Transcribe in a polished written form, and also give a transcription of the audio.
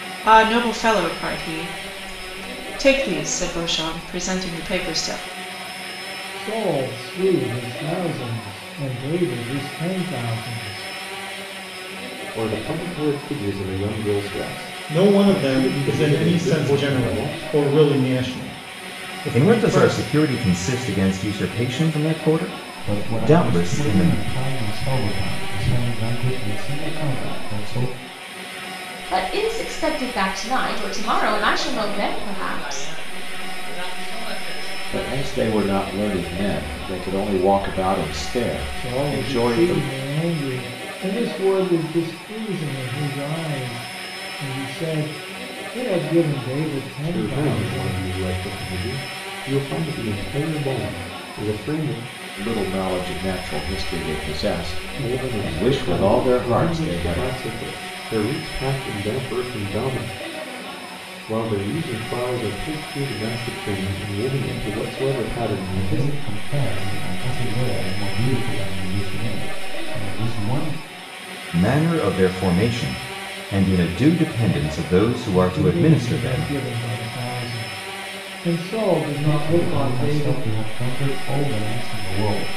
"Ah, noble fellow," cried he. "Take these," said Beauchamp, presenting the papers to him. "Saul slew his thousands, and David his 10,000s. Or the pumpkin-colored figures in a young girl's dress. No one of them is in any sense general, or really national. In what does our security consist against usurpation from that quarter? Doubtless in the... But it is expected back tonight or tomorrow, and I shall know then, perhaps. But as they were not learned men, they could only walk about and stare, enjoy them. And this word was displeasing in his eyes, and he said, "They have given David 10,000. You'll find that the entire body is a framework." Little knowledge of natural history they possessed, and wish with all their hearts they had their roots packed in damp earth and vomit, while their leaves and flowers are pushed through the massive frames and woven into whatsoever pattern they visit manner of their formation, and in a due dependence of those who are to administer them. And Saul did not look on David.